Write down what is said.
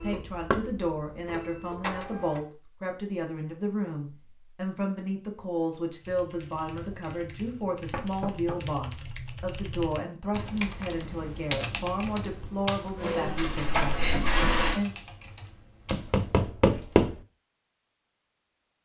Peg trotted to the door, and after fumbling out the bolt, crept to the other end of the room, and from beneath the coals which filled the bottom of the cupboard drew forth a small deal box of the door, and thrusting his head into a garret far more deplorable than that he had just left,